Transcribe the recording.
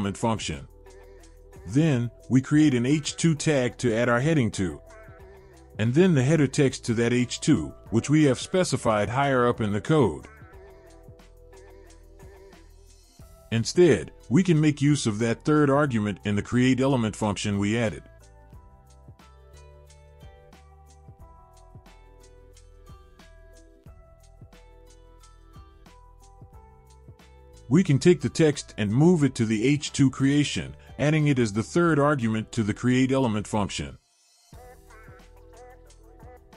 function. Then, we create an h2 tag to add our heading to, and then the header text to that h2, which we have specified higher up in the code. Instead, we can make use of that third argument in the createElement function we added. We can take the text and move it to the h2 creation, adding it as the third argument to the createElement function.